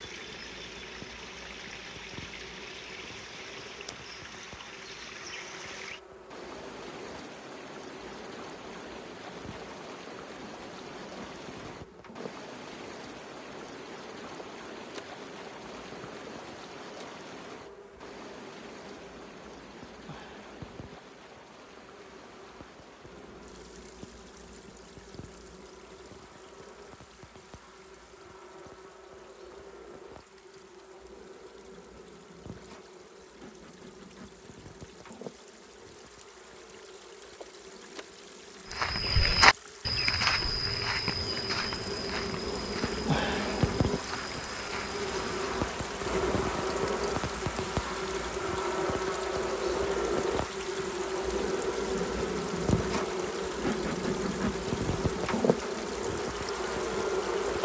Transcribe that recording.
(no speech)